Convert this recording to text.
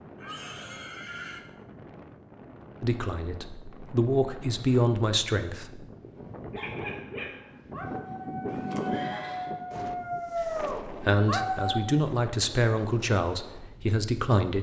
Decline it. The walk is beyond my strength. And, as we do not like to spare Uncle Charles, he has declined it